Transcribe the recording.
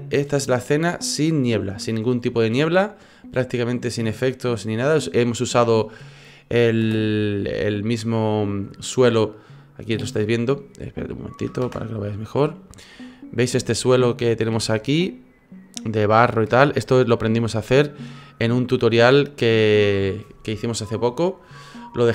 Esta es la escena sin niebla, sin ningún tipo de niebla, prácticamente sin efectos ni nada. Hemos usado el mismo suelo, aquí lo estáis viendo. Esperad un momentito para que lo veáis mejor. ¿Veis este suelo que tenemos aquí? De barro y tal. Esto lo aprendimos a hacer en un tutorial que hicimos hace poco.